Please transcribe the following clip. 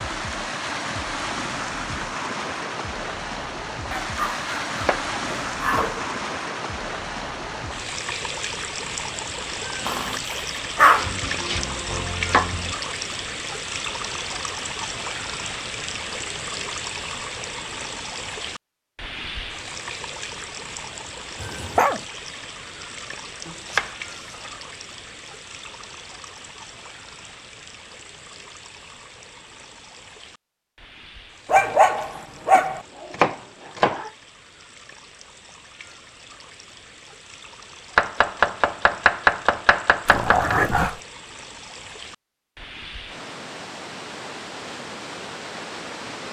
(no speech)